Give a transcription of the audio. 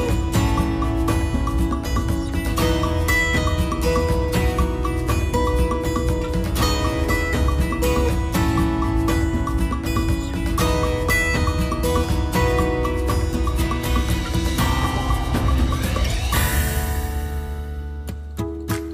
(no speech)